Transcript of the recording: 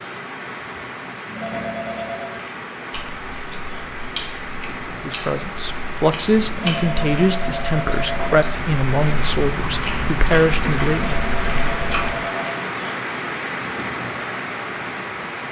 Whose presence? Fluxes and contagious distempers crept in among the soldiers, who perished in great numbers.